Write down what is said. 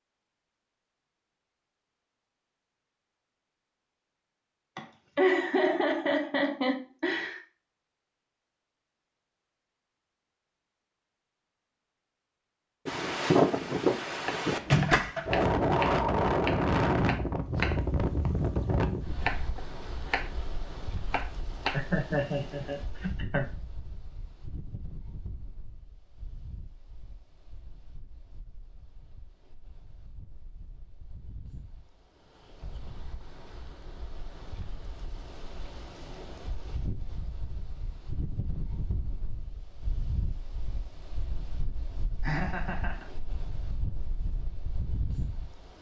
(no speech)